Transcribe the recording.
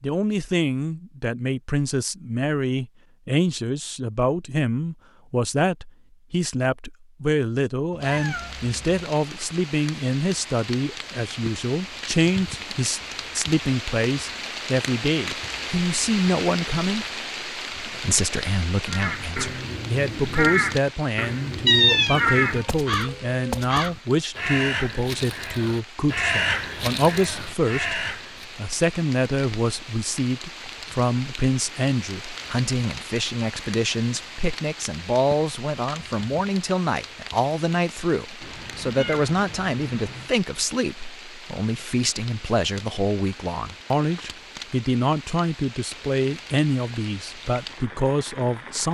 The only thing that made Princess Mary anxious about him was that he slept very little and, instead of sleeping in his study as usual, changed his sleeping place every day. Can you see no one coming? And Sister Anne, looking out, answered. He had proposed that plan to Barclay de Tolly and now wished to propose it to Cruikshank. On August 1st, a second letter was received from Prince Andrew. Hunting and fishing expeditions, picnics and balls went on from morning till night, and all the night through, so that there was not time even to think of sleep, only feasting and pleasure the whole week long. He did not try to display any of these, but because of some